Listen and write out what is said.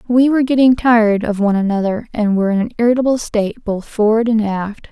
We were getting tired of one another and were in an irritable state both forward and aft.